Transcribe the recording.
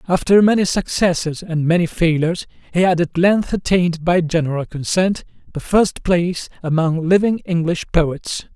After many successes and many failures, he had at length attained by general consent the first place among living English poets.